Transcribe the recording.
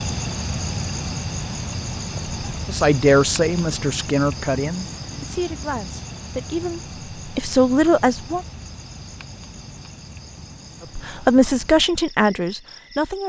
Yes, I dare say, Mr. Skinner cut in. I see at a glance that even if so little as one of Mrs. Gushington Andrews, nothing